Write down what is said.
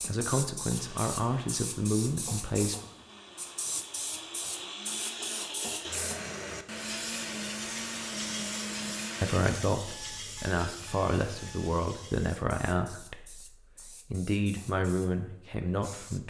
As a consequence, our art is of the moon and plays ever I thought, and asked far less of the world than ever I asked. Indeed, my ruin came not from